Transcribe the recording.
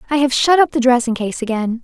I have shut up the dressing case again.